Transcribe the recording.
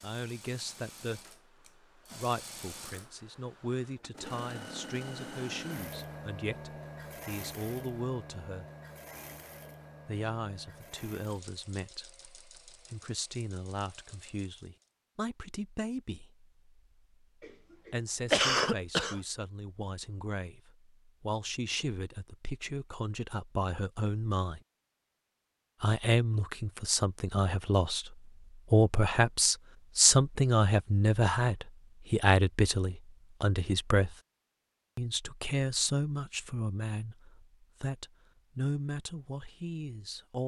I only guess that the rightful prince is not worthy to tie the strings of her shoes, and yet he is all the world to her. The eyes of the two elders met, and Christina laughed confusedly. My pretty baby! And Cecily's face grew suddenly white and grave, while she shivered at the picture conjured up by her own mind. I am looking for something I have lost, or perhaps something I have never had, he added bitterly, under his breath. It means to care so much for a man that, no matter what he is or